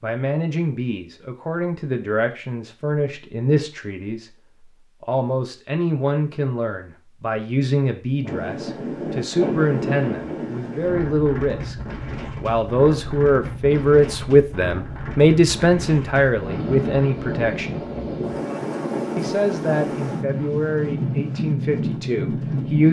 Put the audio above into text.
by managing bees according to the directions furnished in this treatise, almost anyone can learn, by using a bee dress, to superintend them with very little risk, while those who are favorites with them may dispense entirely with any protection. He says that in February 1852, he used